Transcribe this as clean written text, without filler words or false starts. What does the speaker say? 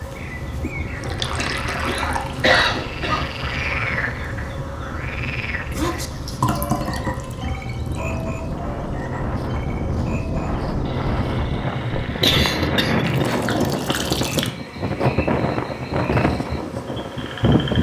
(no speech)